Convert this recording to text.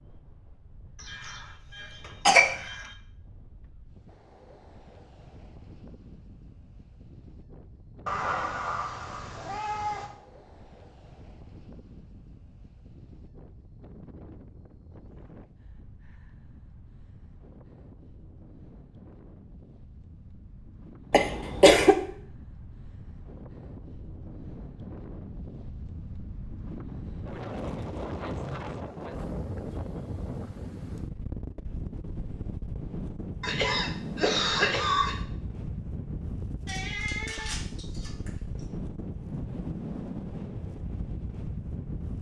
(no speech)